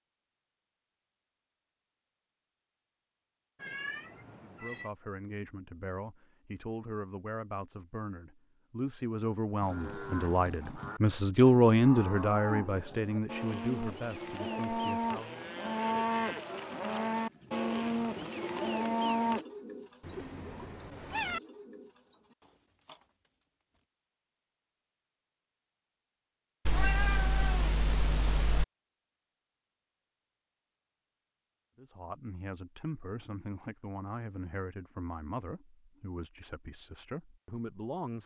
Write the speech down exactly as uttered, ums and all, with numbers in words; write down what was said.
Broke off her engagement to Beryl, he told her of the whereabouts of Bernard. Lucy was overwhelmed and delighted. Missus Gilroy ended her diary by stating that she would do her best to get Ruth the Italian. It is hot, and he has a temper, something like the one I have inherited from my mother, who was Giuseppe's sister, to whom it belongs